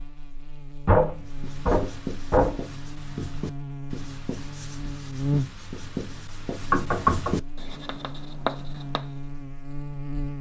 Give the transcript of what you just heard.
(no speech)